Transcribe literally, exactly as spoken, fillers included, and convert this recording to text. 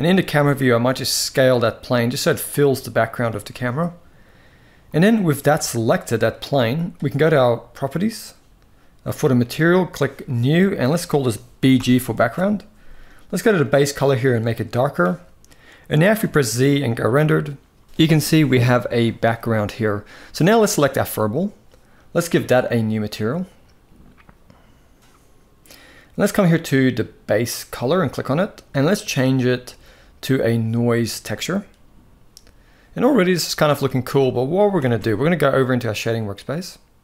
And in the camera view, I might just scale that plane just so it fills the background of the camera. And then with that selected, that plane, we can go to our properties. Uh, for the material, click new, and let's call this B G for background. Let's go to the base color here and make it darker. And now if we press Z and go rendered, you can see we have a background here. So now let's select our furball. Let's give that a new material. Let's come here to the base color and click on it. And let's change it to a noise texture. And already this is kind of looking cool, but what we're going to do, we're going to go over into our shading workspace.